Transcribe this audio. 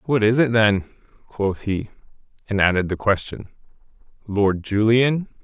"What is it then?" quoth he, and added the question, "Lord Julian?"